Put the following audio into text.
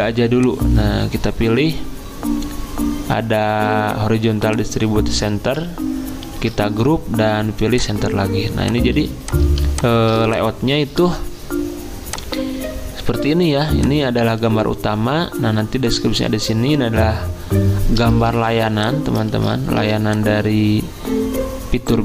aja dulu. Nah, kita pilih ada horizontal distribute center, kita group dan pilih center lagi. Nah, ini jadi layoutnya itu seperti ini ya. Ini adalah gambar utama. Nah, nanti deskripsinya di sini adalah gambar layanan, teman-teman, layanan dari fitur